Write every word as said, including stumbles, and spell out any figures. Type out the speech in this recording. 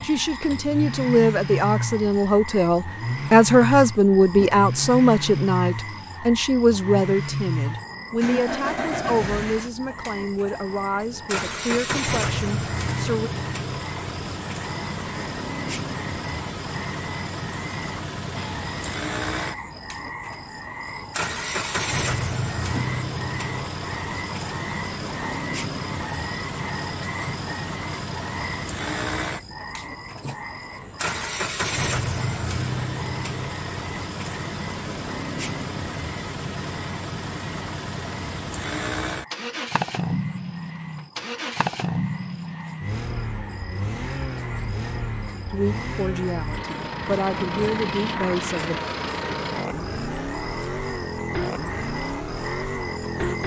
She should continue to live at the Occidental Hotel, as her husband would be out so much at night, and she was rather timid. When the attack was over, Missus McLean would arise with a clear complexion, serene. Weak cordiality, but I could hear the deep bass of the